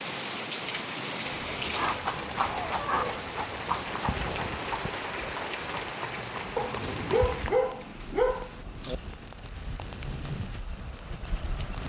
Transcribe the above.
(no speech)